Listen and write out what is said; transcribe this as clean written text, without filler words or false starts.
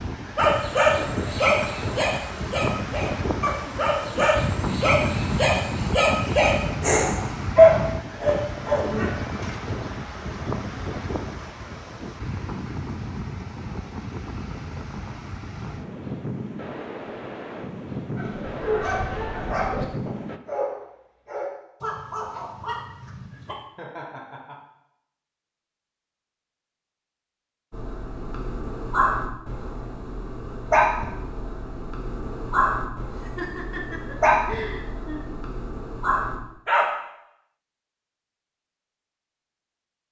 (no speech)